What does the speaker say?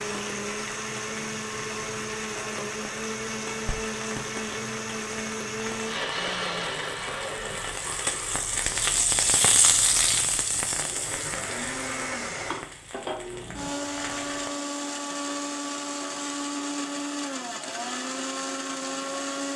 (no speech)